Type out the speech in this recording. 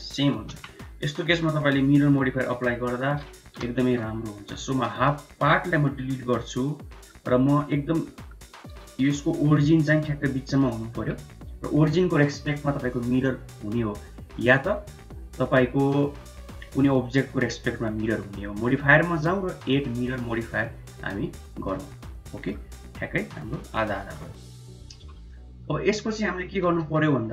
Same हुन्छ। यस्तो केसमा तपाईले मिरर मोडिफायर अप्लाई गर्दा एकदमै राम्रो हुन्छ। सो म हाफ पार्टलाई म डिलिट गर्छु र म एकदम यसको ओरिजिन चाहिँ ठ्याक्क बिचमा हुनु पर्यो र ओरिजिनको रेस्पेक्टमा तपाईको मिरर हुने हो या त तपाईको कुनै अब्जेक्टको रेस्पेक्टमा मिरर हुने हो। मोडिफायरमा जाउँ र एड मिरर मोडिफायर हामी गरौँ। ओके, ठ्याक्कै हाम्रो आधा आधा भयो। अब यसपछि हामीले के गर्नु पर्यो भन्दा